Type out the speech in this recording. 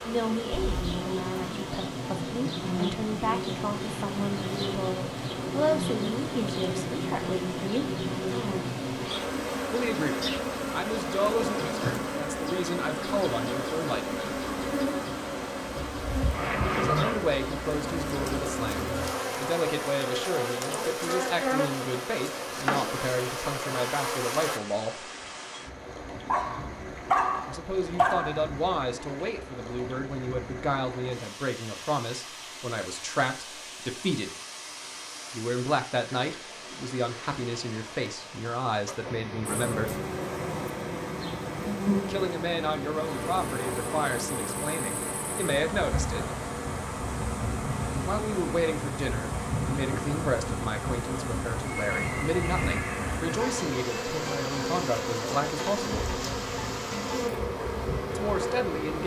Know the age that you cut quickly and turning back to talk to someone unusual. Hello, Susan. Here's your sweetheart waiting for you. Fully agree. I'm as dull as an oyster. That's the reason I've called on you for enlightenment. As I turned away, he closed his door with a slam. A delicate way of assuring me that he was acting in good faith and not preparing to puncture my back with a rifle ball. I suppose you thought it unwise to wait for the bluebird when you had beguiled me into breaking a promise, when I was trapped, defeated. You were in black that night. It was the unhappiness in your face and your eyes that made me remember. Killing a man on your own property requires some explaining. You may have noticed it. While we were waiting for dinner, I made a clean breast of my acquaintance with Ayrton Larry, omitting nothing, rejoicing able to take my own conduct as black as possible. More steadily